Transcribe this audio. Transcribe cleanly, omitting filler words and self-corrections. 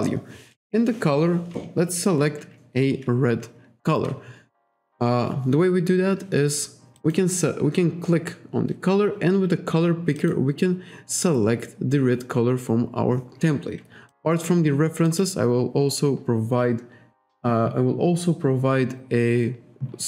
value. In the color, let's select a red color. The way we do that is we can click on the color, and with the color picker we can select the red color from our template. Apart from the references, I will also provide a